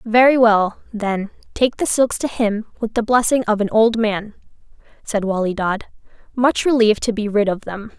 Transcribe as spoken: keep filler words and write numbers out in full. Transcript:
"Very well, then, take the silks to him with the blessing of an old man," said Wali Dad, much relieved to be rid of them.